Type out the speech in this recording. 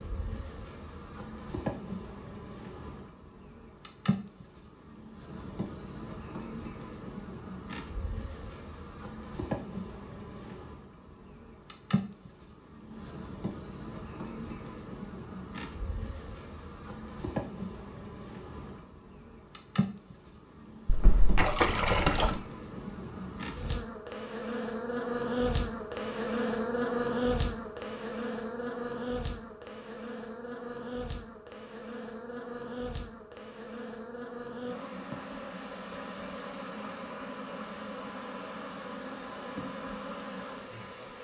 (no speech)